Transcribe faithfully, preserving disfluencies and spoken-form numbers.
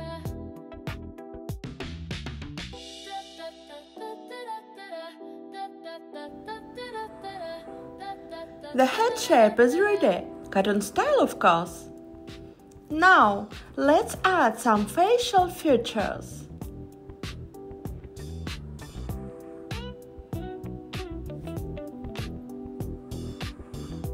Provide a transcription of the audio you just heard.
The head shape is ready, cartoon style of course. Now, let's add some facial features.